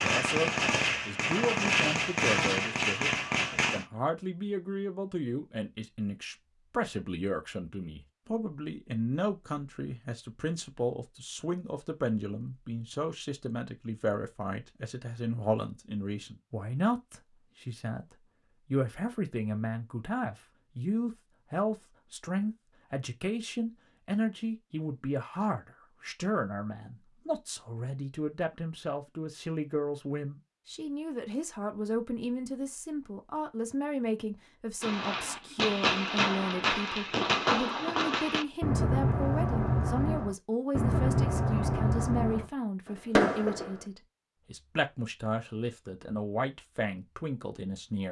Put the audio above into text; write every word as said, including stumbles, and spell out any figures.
Also, this two of you comes together, this visit, can hardly be agreeable to you and is inexpressibly irksome to me. Probably in no country has the principle of the swing of the pendulum been so systematically verified as it has in Holland in recent. Why not? She said. You have everything a man could have. Youth, health, strength, education, energy. He would be a harder, sterner man, not so ready to adapt himself to a silly girl's whim. She knew that his heart was open even to this simple, artless merrymaking of some obscure and unlearned people, who were only bidding him to their poor wedding. Sonia was always the first excuse Countess Mary found for feeling irritated. His black moustache lifted and a white fang twinkled in a sneer.